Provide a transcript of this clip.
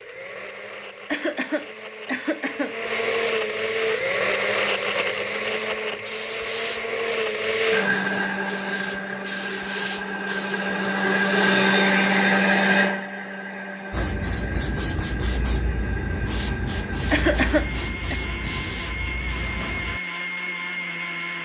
(no speech)